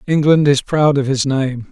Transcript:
England is proud of his name.